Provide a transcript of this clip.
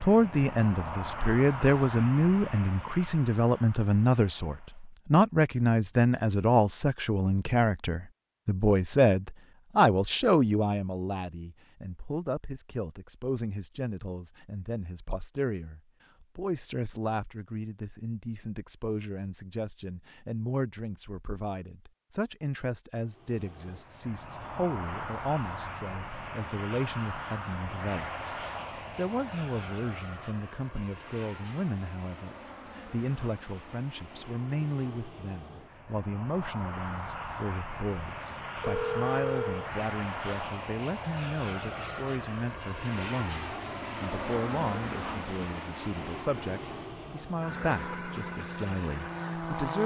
Toward the end of this period, there was a new and increasing development of another sort, not recognized then as at all sexual in character. The boy said, "I will show you I am a laddie," and pulled up his kilt, exposing his genitals and then his posterior. Boisterous laughter greeted this indecent exposure and suggestion, and more drinks were provided. Such interest as did exist ceased wholly, or almost so, as the relation with Edmund developed. There was no aversion from the company of girls and women, however. The intellectual friendships were mainly with them, while the emotional ones were with boys. By smiles and flattering caresses, they let him know that the stories are meant for him alone, and before long, if the boy is a suitable subject, he smiles back just as slyly. It deserves